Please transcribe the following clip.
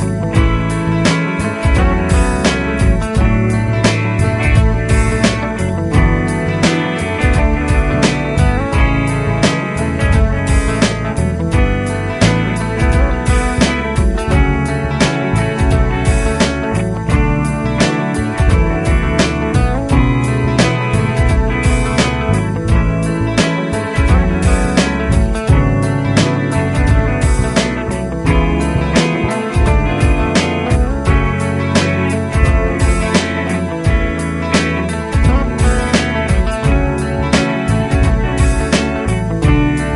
(no speech)